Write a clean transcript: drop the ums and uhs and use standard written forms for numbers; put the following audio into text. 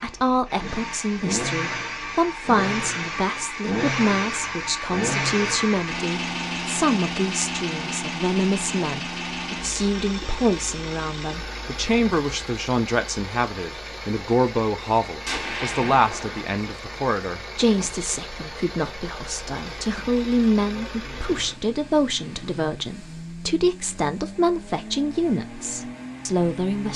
At all epochs in history, one finds in the vast liquid mass which constitutes humanity some of these streams of venomous men, exuding poison around them. The chamber which the Jondrettes inhabited in the Gorbeau hovel was the last at the end of the corridor. James II could not be hostile to holy men who pushed their devotion to the Virgin to the extent of manufacturing eunuchs. Slow their